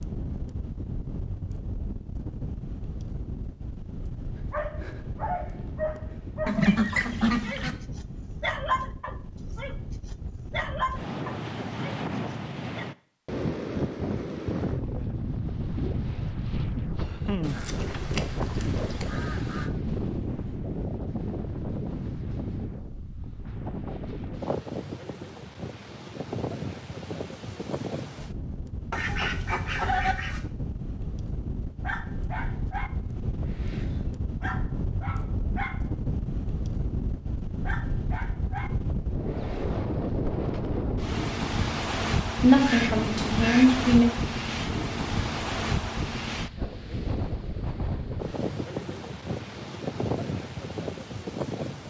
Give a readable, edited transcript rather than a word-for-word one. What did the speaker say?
Nothing comes to hand.